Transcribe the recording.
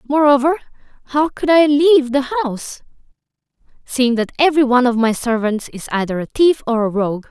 Moreover, how could I leave the house, seeing that every one of my servants is either a thief or a rogue?